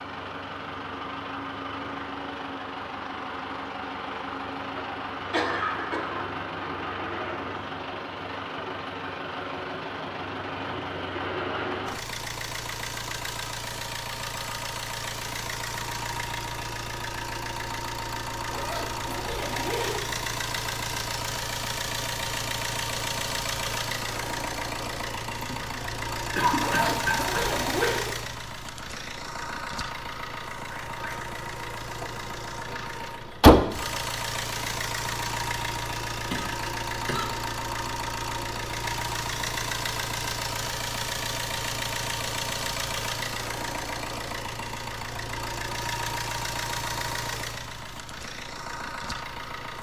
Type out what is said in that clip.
(no speech)